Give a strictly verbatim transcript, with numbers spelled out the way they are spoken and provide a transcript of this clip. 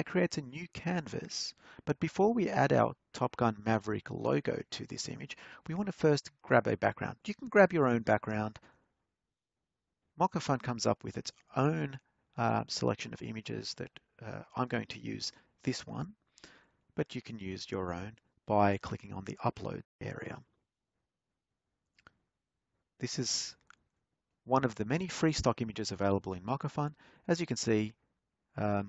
creates a new canvas. But before we add our Top Gun Maverick logo to this image, we want to first grab a background. You can grab your own background. Mocafont comes up with its own uh, selection of images that uh, I'm going to use this one, but you can use your own by clicking on the upload area. This is one of the many free stock images available in Mocafont. As you can see, um,